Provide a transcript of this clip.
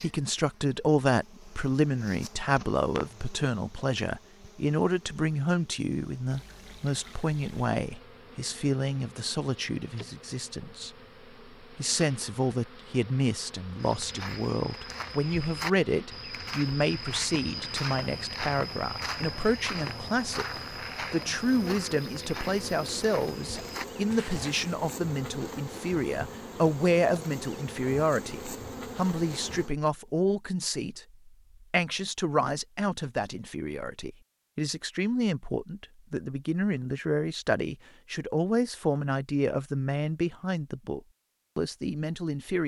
He constructed all that preliminary tableau of paternal pleasure in order to bring home to you in the most poignant way his feeling of the solitude of his existence, his sense of all that he had missed and lost in the world. When you have read it, you may proceed to my next paragraph. In approaching a classic, the true wisdom is to place ourselves in the position of the mental inferior, aware of mental inferiority, humbly stripping off all conceit, anxious to rise out of that inferiority. It is extremely important that the beginner in literary study should always form an idea of the man behind the book, as the mental inferior